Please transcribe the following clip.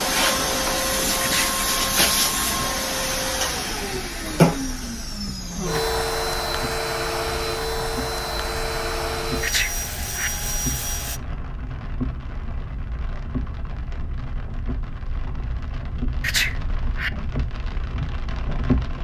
(no speech)